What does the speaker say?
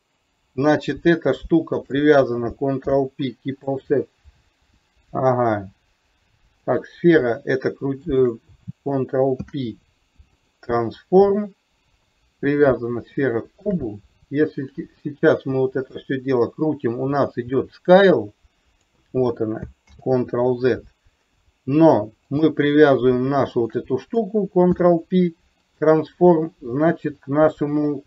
Значит, эта штука привязана Ctrl-P, Keep Offset. Ага. Так, сфера это Ctrl-P, Transform. Привязана сфера к кубу. Если сейчас мы вот это все дело крутим, у нас идет Scale. Вот она, Ctrl-Z. Но мы привязываем нашу вот эту штуку, Ctrl-P, Transform, значит, к нашему